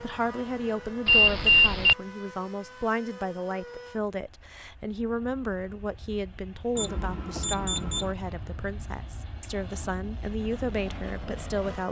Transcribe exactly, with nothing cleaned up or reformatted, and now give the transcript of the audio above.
But hardly had he opened the door of the cottage when he was almost blinded by the light that filled it, and he remembered what he had been told about the star on the forehead of the Princess. The Sun and the youth obeyed her, but still without